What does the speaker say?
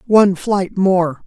One flight more.